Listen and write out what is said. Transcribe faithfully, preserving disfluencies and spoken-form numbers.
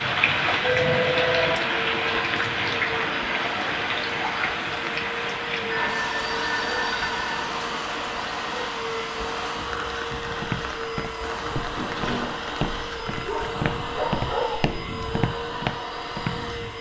(no speech)